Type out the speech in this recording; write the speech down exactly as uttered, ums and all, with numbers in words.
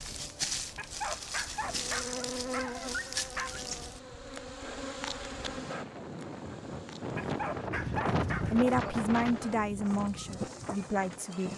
I made up his mind to die as a monk should, replied Subir.